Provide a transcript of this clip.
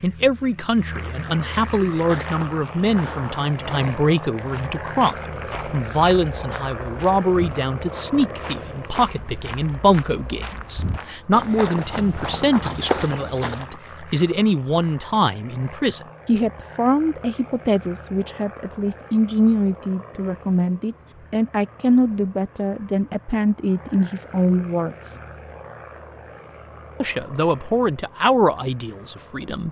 In every country, an unhappily large number of men from time to time break over into crime, from violence and highway robbery down to sneak thieving, pocket-picking, and bunco gangs. Not more than 10% of this criminal element is at any one time in prison. He had formed a hypothesis which had at least ingenuity to recommend it, and I cannot do better than append it in his own words. Russia, though abhorrent to our ideals of freedom,